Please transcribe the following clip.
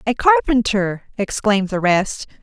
"A carpenter!" exclaimed the rest.